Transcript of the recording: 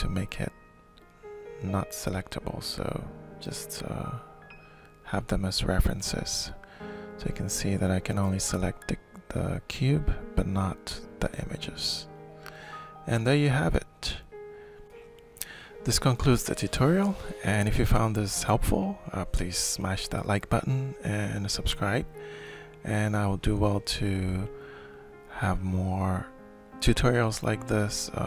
to make it not selectable, so just have them as references. So you can see that I can only select the cube but not the images. And there you have it. This concludes the tutorial, and if you found this helpful, please smash that like button and subscribe, and I will do well to have more tutorials like this